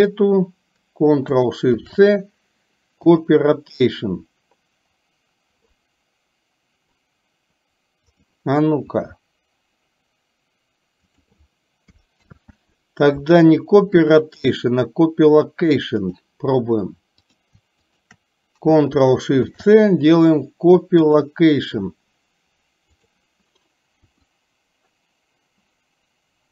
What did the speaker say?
эту, Ctrl-Shift-C, Copy Rotation. А ну-ка. Тогда не Copy Rotation, а Copy Location. Пробуем. Ctrl-Shift-C, делаем Copy Location.